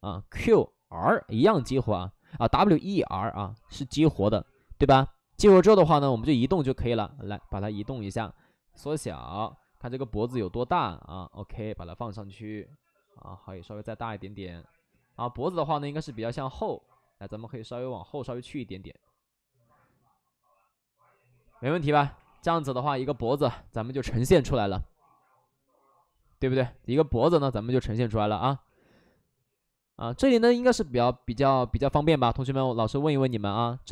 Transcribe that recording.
啊 ，QR 一样激活啊，WER 啊是激活的，对吧？激活之后的话呢，我们就移动就可以了。来，把它移动一下，缩小，看这个脖子有多大啊 ？OK， 把它放上去啊，可以稍微再大一点点啊。脖子的话呢，应该是比较向后，来，咱们可以稍微往后稍微去一点点，没问题吧？这样子的话，一个脖子咱们就呈现出来了，对不对？一个脖子呢，咱们就呈现出来了啊。这里呢应该是比较方便吧，同学们，老师问一问你们啊。